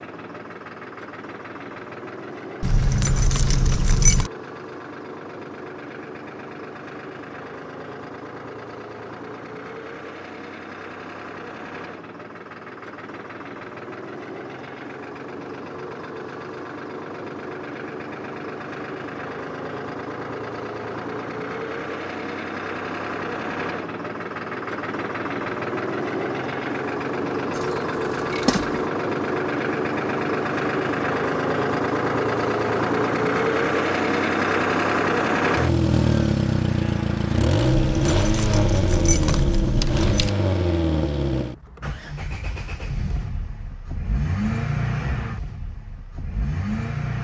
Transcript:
(no speech)